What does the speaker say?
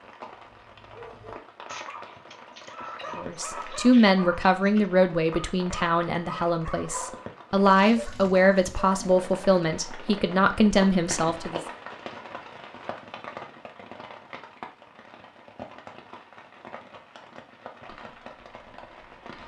Two men were covering the roadway between town and the Hellam place. Alive, aware of its possible fulfillment, he could not condemn himself to the...